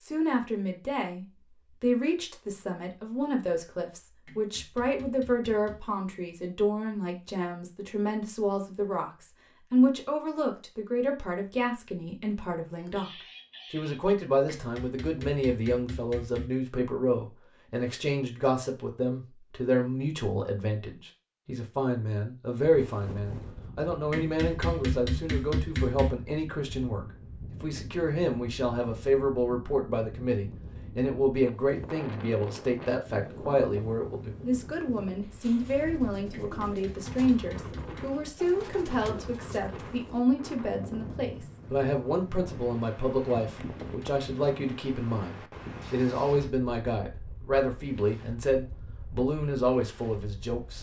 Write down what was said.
Soon after midday they reached the summit of one of those cliffs, which, bright with the verdure of palm trees, adorn like gems the tremendous walls of the rocks, and which overlooked the greater part of Gascony and part of Languedoc. She was acquainted by this time with a good many of the young fellows of Newspaper Row, and exchanged gossip with them to their mutual advantage. "He's a fine man, a very fine man. I don't know any man in Congress I'd sooner go to for help in any Christian work. If we secure him we shall have a favorable report by the committee, and it will be a great thing to be able to state that fact quietly where it will do." This good woman seemed very willing to accommodate the strangers, who were soon compelled to accept the only 2 beds in the place. "But I have one principle in my public life which I should like you to keep in mind. It has always been my guide," rather feebly, and said, "Balloon is always full of his jokes.